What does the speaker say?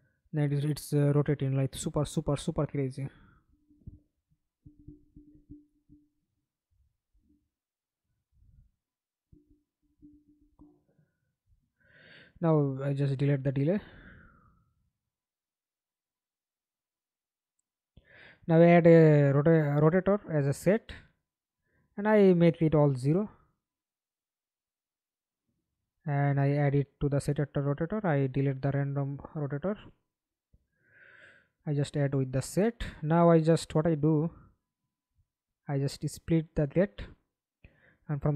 Then it's rotating like super crazy. Now I just delete the delay. Now I add a rotator as a set, and I make it all 0, and I add it to the selector rotator. I delete the random rotator. I just add with the set. Now I just split the get, and from